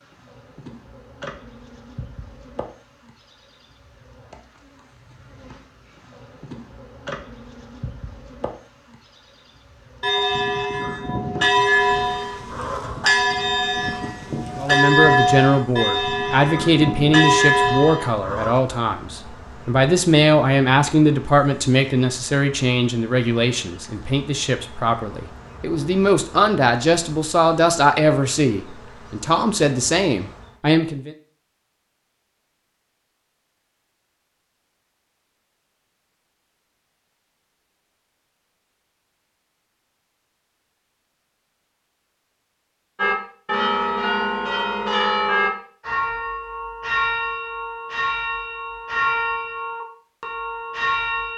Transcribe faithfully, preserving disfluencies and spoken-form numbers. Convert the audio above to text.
Member of the General Board, advocated painting the ship's war color at all times. And by this mail, I am asking the department to make the necessary change in the regulations and paint the ships properly. It was the most undigestible sawdust I ever see. And Tom said the same. I am convinced...